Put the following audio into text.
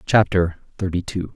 Chapter 32.